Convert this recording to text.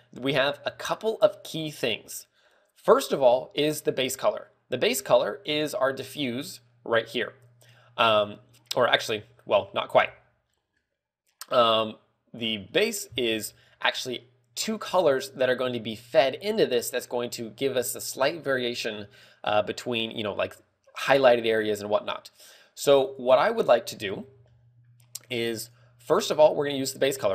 we have a couple of key things. First of all is the base color. The base color is our diffuse right here. Or actually, well, not quite. The base is actually two colors that are going to be fed into this that's going to give us a slight variation between, you know, like highlighted areas and whatnot. So what I would like to do is, first of all, we're going to use the base color.